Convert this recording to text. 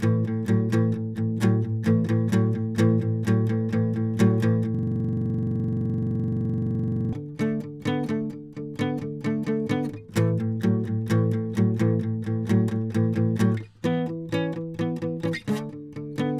(no speech)